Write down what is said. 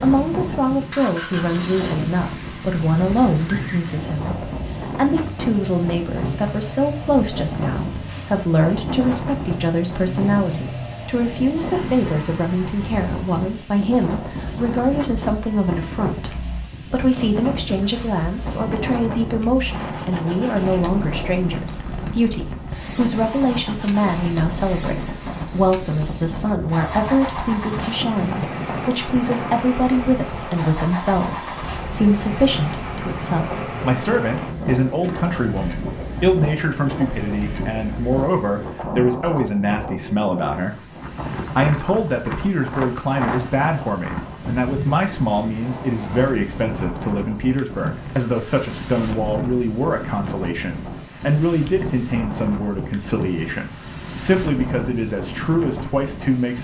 Among the throng of girls he runs easily enough, but one alone distances him. And these two little neighbors that were so close just now have learned to respect each other's personality. To refuse the favors of Remington Kara was, by him, regarded as something of an affront. But we see them exchange a glance or betray a deep emotion, and we are no longer strangers. Beauty, whose revelation to man we now celebrate, welcome as the sun wherever it pleases to shine, which pleases everybody with it and with themselves, seems sufficient to itself. My servant is an old countrywoman, ill-natured from stupidity, and, moreover, there is always a nasty smell about her. I am told that the Petersburg climate is bad for me, and that with my small means it is very expensive to live in Petersburg, as though such a stone wall really were a consolation, and really did contain some word of conciliation, simply because it is as true as twice 2 makes